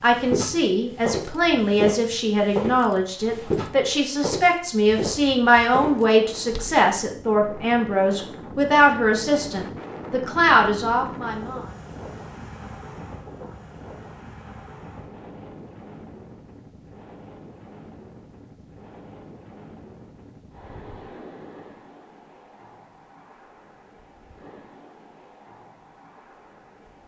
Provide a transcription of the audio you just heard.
I can see, as plainly as if she had acknowledged it, that she suspects me of seeing my own way to success at Thorpe Ambrose without her assistance. The cloud is off my mind.